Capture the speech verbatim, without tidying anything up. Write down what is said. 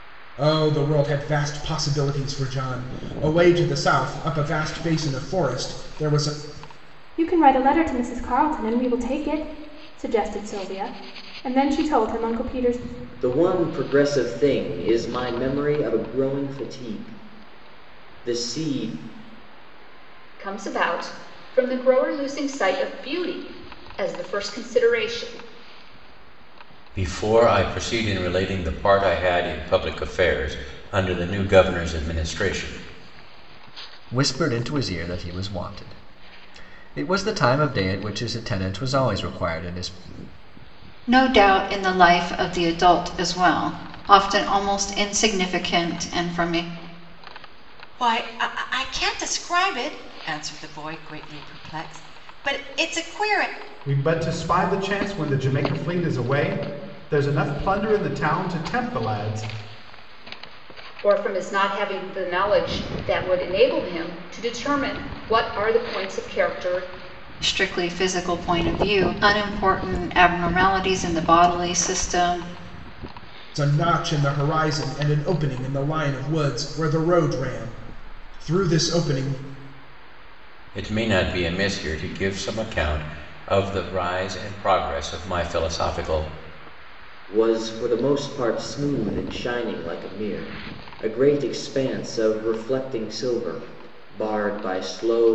Oh, the world had vast possibilities for John. Away to the south, up a vast basin of forest, there was a... You can write a letter to Missus Carleton, and we will take it, suggested Sylvia. And then she told him Uncle Peter's... The one progressive thing is my memory of a growing fatigue. The seed... comes about from the grower losing sight of beauty as the first consideration. Before I proceed in relating the part I had in public affairs under the new governor's administration, whispered into his ear that he was wanted. It was the time of day at which his attendance was always required in his... No doubt in the life of the adult as well, often almost insignificant, and for me... Why, I, I can't describe it, answered the boy, greatly perplexed. But it's a queer... We but to spy the chance when the Jamaica fleet is away. There's enough plunder in the town to tempt the lads. Or from his not having the knowledge that would enable him to determine what are the points of character. Strictly physical point of view, unimportant abnormalities in the bodily system. It's a notch in the horizon and an opening in the line of woods where the road ran. Through this opening... It may not be amiss here to give some account of the rise and progress of my philosophical... was for the most part smooth and shining like a mirror, a great expanse of reflecting silver, barred by slow